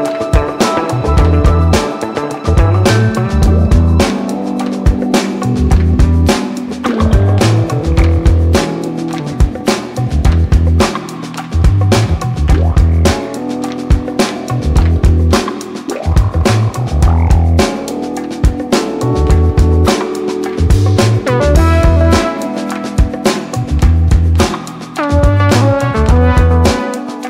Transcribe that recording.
(no speech)